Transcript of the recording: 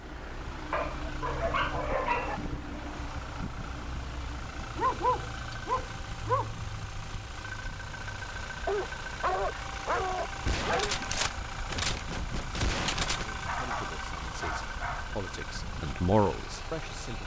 Politics and morals.